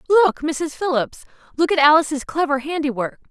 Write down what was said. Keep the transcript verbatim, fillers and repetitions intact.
Look, Missus Phillips, look at Alice's clever handiwork.